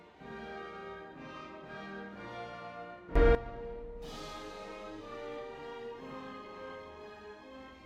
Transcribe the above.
(no speech)